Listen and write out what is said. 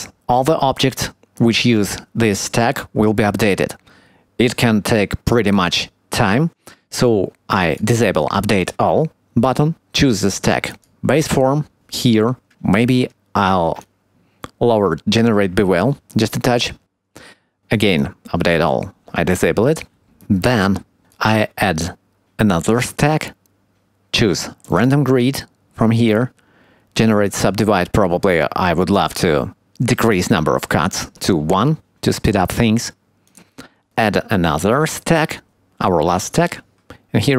all the objects which use this tag will be updated. It can take pretty much time, so I disable Update All button, choose the stack base form here. Maybe I'll lower Generate Bevel just a touch. Again, Update All, I disable it. Then I add another stack, choose Random Grid from here, Generate Subdivide. Probably I would love to decrease number of cuts to 1 to speed up things. Add another stack, our last stack, and here